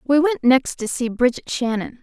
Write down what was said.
We went next to see Bridget Shannon.